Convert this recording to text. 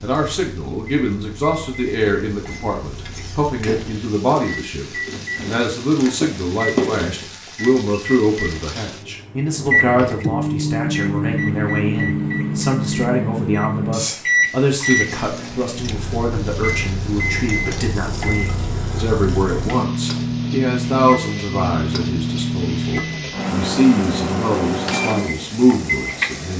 At our signal, Gibbons exhausted the air in the compartment, pumping it into the body of the ship, and as the little signal light flashed, Wilma threw open the hatch. Municipal guards of lofty stature were making their way in, some striding over the omnibus, others through the cut, thrusting before them the urchin who retreated but did not flee. He's everywhere at once. He has thousands of eyes at his disposal. He sees and knows the slightest movements of men.